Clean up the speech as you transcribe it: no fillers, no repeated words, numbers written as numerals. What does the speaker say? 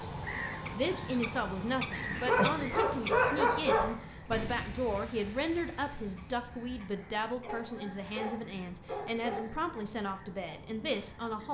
This in itself was nothing, but on attempting to sneak in by the back door, he had rendered up his duckweed-bedabbled person into the hands of an ant, and had been promptly sent off to bed, and this on a